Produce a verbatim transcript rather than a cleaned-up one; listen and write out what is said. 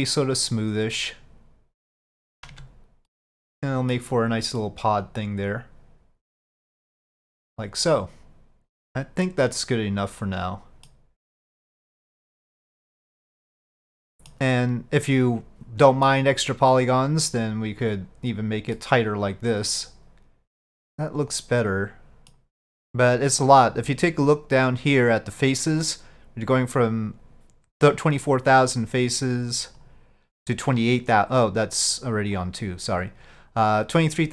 sort of smoothish. And it'll make for a nice little pod thing there. Like so. I think that's good enough for now. And if you don't mind extra polygons, then we could even make it tighter like this. That looks better. But it's a lot. If you take a look down here at the faces, you're going from twenty-four thousand faces to twenty-eight thousand. Oh, that's already on two, sorry. Uh, twenty-three